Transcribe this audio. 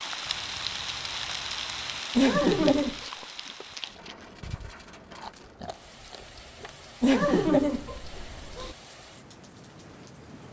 (no speech)